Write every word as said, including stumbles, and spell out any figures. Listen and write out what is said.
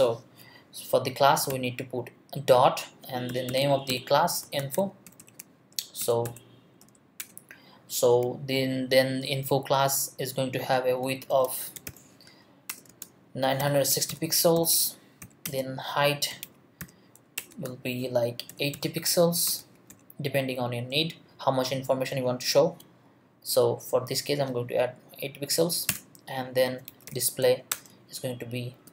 So, so for the class we need to put a dot and the name of the class info. So so then then info class is going to have a width of nine hundred sixty pixels, then height will be like eighty pixels depending on your need, how much information you want to show. So for this case I'm going to add eighty pixels, and then display is going to be